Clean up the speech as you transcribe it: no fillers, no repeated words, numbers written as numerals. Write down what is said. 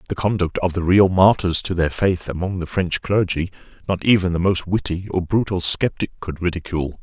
The conduct of the real martyrs to their faith among the French clergy, not even the most witty or brutal sceptic could ridicule.